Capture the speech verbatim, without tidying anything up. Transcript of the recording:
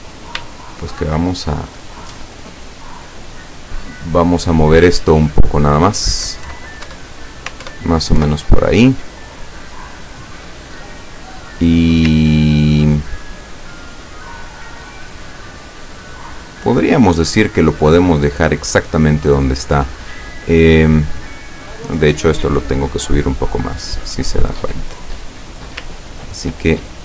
pues que vamos a vamos a mover esto un poco nada más, más o menos por ahí, y podríamos decir que lo podemos dejar exactamente donde está. eh, de hecho esto lo tengo que subir un poco más, si se da cuenta, así que